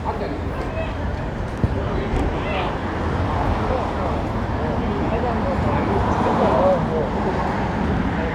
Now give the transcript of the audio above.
(no speech)